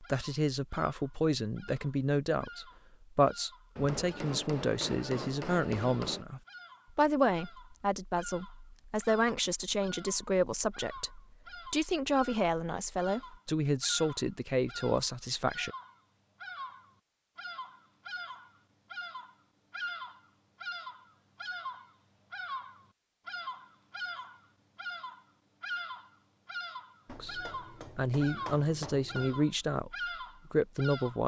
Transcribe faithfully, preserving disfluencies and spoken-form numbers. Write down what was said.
That it is a powerful poison there can be no doubt, but when taken in small doses it is apparently harmless enough. By the way, added Basil, as though anxious to change a disagreeable subject, do you think Jarvey Hale a nice fellow? So we had salted the cave to our satisfaction. And he unhesitatingly reached out, gripped the knob of one,